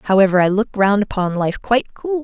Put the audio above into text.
However, I look round upon life quite cool.